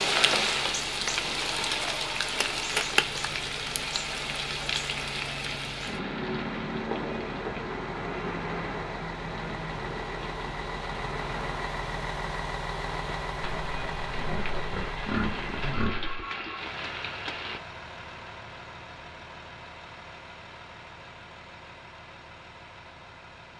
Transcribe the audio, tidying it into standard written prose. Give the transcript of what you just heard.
(no speech)